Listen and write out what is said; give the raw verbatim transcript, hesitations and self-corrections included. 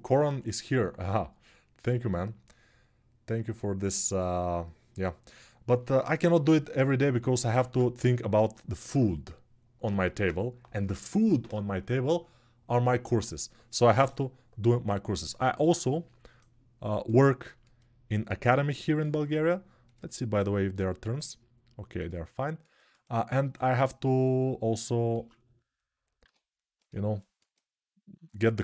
Coron is here. Aha. Thank you, man. Thank you for this. Uh, yeah. But uh, I cannot do it every day because I have to think about the food on my table. And the food on my table are my courses. So I have to do my courses. I also uh, work in academy here in Bulgaria. Let's see, by the way, if there are turns. Okay, they are fine. Uh, and I have to also, you know, get the